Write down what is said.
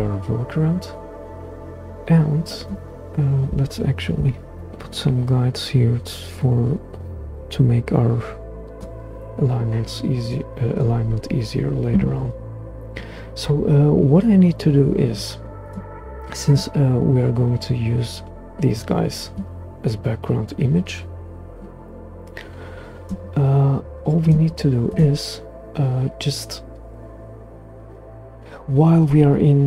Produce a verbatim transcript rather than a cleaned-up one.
have a look around. And uh, let's actually put some guides here for to make our alignments easy, uh, alignment easier later on. So uh, what I need to do is, since uh, we are going to use these guys as background image, uh, all we need to do is uh, just while we are in